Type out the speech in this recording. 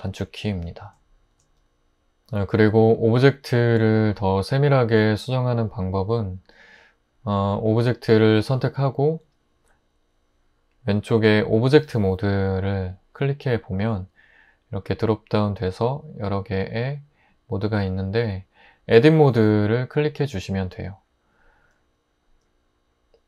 단축 키입니다. 그리고 오브젝트를 더 세밀하게 수정하는 방법은 오브젝트를 선택하고 왼쪽에 오브젝트 모드를 클릭해 보면 이렇게 드롭다운 돼서 여러 개의 모드가 있는데 에딧 모드를 클릭해 주시면 돼요.